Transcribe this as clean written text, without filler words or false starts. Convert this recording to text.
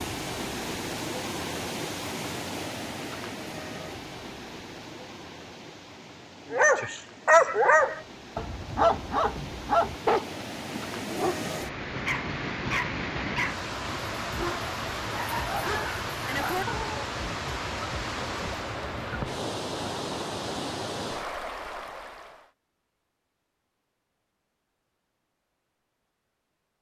(no speech)